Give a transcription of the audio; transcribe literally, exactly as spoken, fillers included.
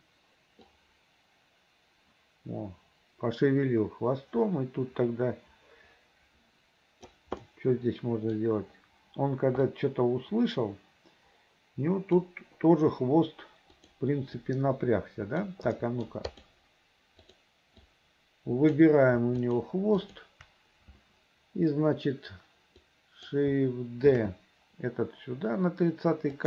О, пошевелил хвостом, и тут тогда что здесь можно сделать? Он когда что-то услышал, и вот тут тоже хвост в принципе напрягся, да? Так, а ну-ка. Выбираем у него хвост. И значит Shift D этот сюда на тридцатый